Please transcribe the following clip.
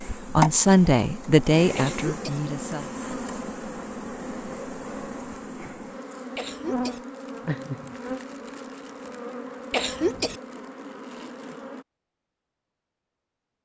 On Sunday, the day after Eid as-Salah.